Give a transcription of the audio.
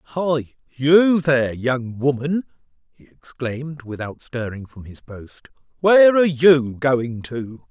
"Hi, you there, young woman!" he exclaimed, without stirring from his post. "Where are you going to?"